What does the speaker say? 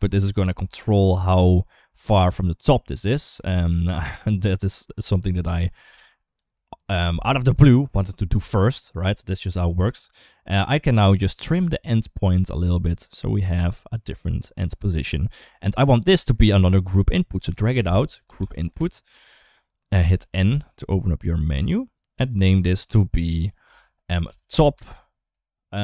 but this is going to control how far from the top this is. And that is something that I, out of the blue, wanted to do first, right? That's just how it works. I can now just trim the endpoint a little bit so we have a different end position. And I want this to be another group input. So drag it out, group input, hit N to open up your menu, and name this to be top